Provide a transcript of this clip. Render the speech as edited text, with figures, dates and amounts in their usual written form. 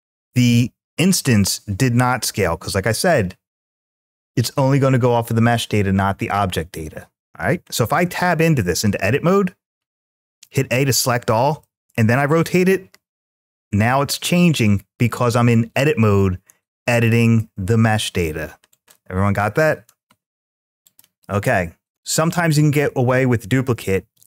the instance did not scale because, like I said, it's only going to go off of the mesh data, not the object data. All right. So if I tab into this into edit mode, hit A to select all, and then I rotate it, now it's changing because I'm in edit mode, editing the mesh data. Everyone got that? Okay. Sometimes you can get away with duplicate